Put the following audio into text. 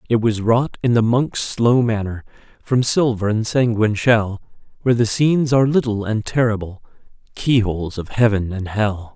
It was wrought in the monk's slow manner, from silver and sanguine shell, where the scenes are little and terrible, keyholes of heaven and hell.